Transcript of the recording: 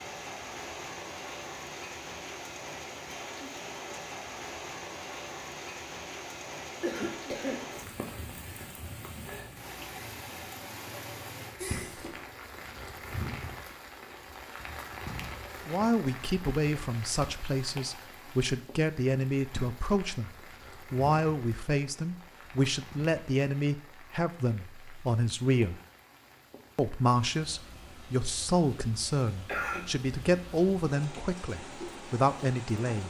While we keep away from such places, we should get the enemy to approach them. While we face them, we should let the enemy have them on his rear. Oh, Martius, your sole concern should be to get over them quickly, without any delay.